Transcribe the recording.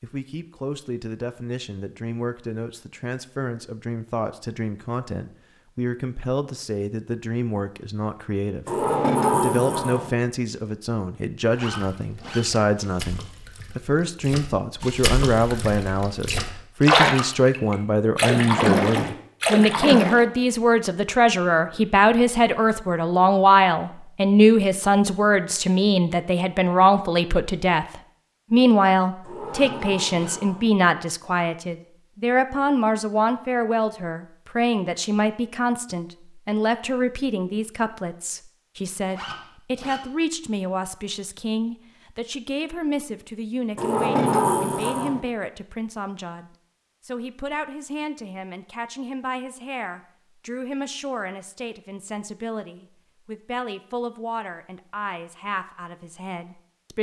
If we keep closely to the definition that dream work denotes the transference of dream thoughts to dream content, we are compelled to say that the dream work is not creative. It develops no fancies of its own. It judges nothing, decides nothing. The first dream thoughts, which are unraveled by analysis, frequently strike one by their unusual wording. When the king heard these words of the treasurer, he bowed his head earthward a long while, and knew his son's words to mean that they had been wrongfully put to death. Meanwhile, take patience and be not disquieted. Thereupon Marzawan farewelled her, praying that she might be constant, and left her repeating these couplets. She said, "It hath reached me, O auspicious king, that she gave her missive to the eunuch in waiting, and bade him bear it to Prince Amjad. So he put out his hand to him, and catching him by his hair, drew him ashore in a state of insensibility, with belly full of water and eyes half out of his head.